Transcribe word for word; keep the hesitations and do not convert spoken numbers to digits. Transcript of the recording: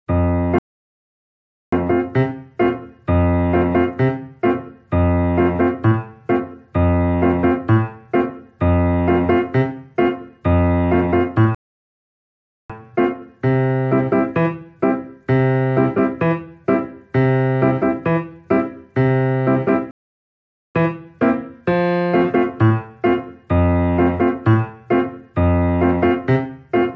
(no speech)